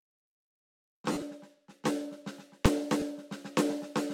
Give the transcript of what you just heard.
(no speech)